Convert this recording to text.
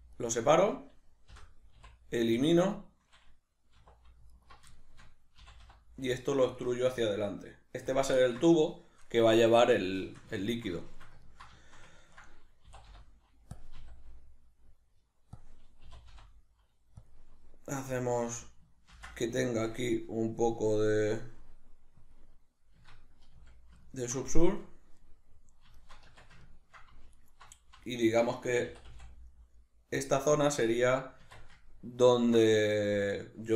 lo separo, elimino y esto lo extruyo hacia adelante. Este va a ser el tubo que va a llevar el líquido. Hacemos que tenga aquí un poco de subsur y digamos que esta zona sería donde yo